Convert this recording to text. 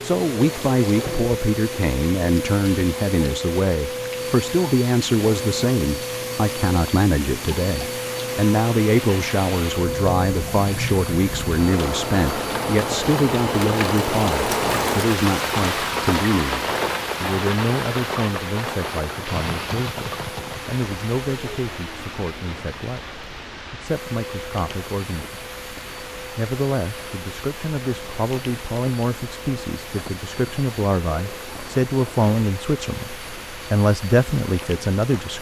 So week by week poor Peter came and turned in heaviness away, for still the answer was the same, I cannot manage it today. And now the April showers were dry, the 5 short weeks were nearly spent, yet still he got the old reply, it is not quite convenient. There were no other forms of insect life upon these glaciers, and there was no vegetation to support insect life, except microscopic organisms. Nevertheless, the description of this probably polymorphic species fits the description of larvae said to have fallen in Switzerland, and less definitely fits another description